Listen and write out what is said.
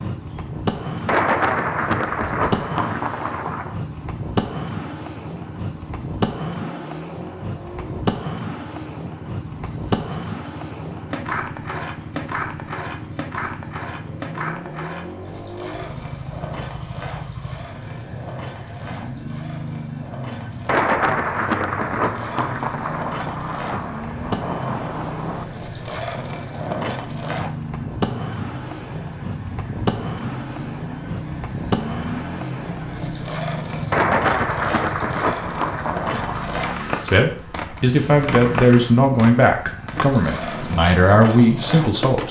Is the fact that there is no going back. Government, neither are we, simple souls.